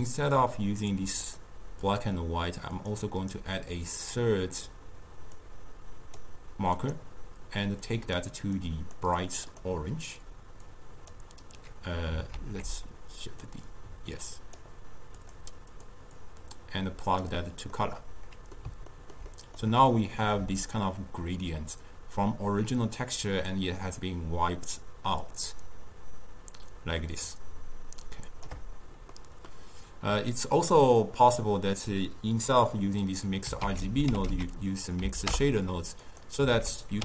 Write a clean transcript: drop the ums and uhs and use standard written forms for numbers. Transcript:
Instead of using this black and white, I'm also going to add a third marker and take that to the bright orange. Let's shift the yes, and plug that to color. So now we have this kind of gradient from original texture, and it has been wiped out like this. It's also possible that instead of using this mixed RGB node, you use the mixed shader nodes, so that you